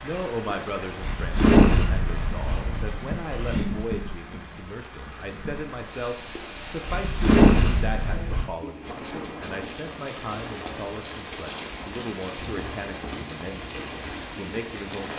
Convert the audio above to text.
Know, O my brothers and friends, Angus Saul, that when I left voyaging into Mersin, I said in myself, Suffice to me that hath befallen me, and I spent my time in solace and pleasure, a little more puritanically than many do, who make the result